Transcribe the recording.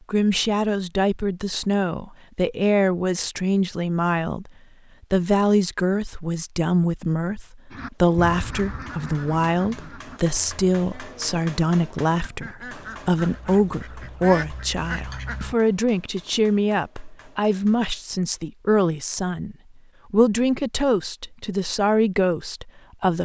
Grim shadows diapered the snow, the air was strangely mild, the valley's girth was dumb with mirth, the laughter of the wild, the still, sardonic laughter of an ogre or a child. For a drink to cheer me up, I've mushed since the early sun. We'll drink a toast to the sorry ghost of the